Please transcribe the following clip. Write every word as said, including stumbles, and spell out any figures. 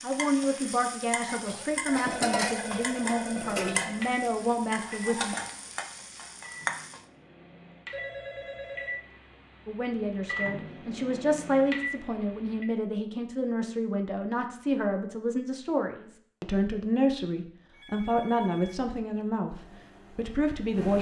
I warn you, if you bark again, I shall go straight for Master and Missus and bring them home from the party. And Mando won't Master with me. But Wendy understood, and she was just slightly disappointed when he admitted that he came to the nursery window, not to see her, but to listen to stories. He turned to the nursery and found Nana with something in her mouth, which proved to be the boy's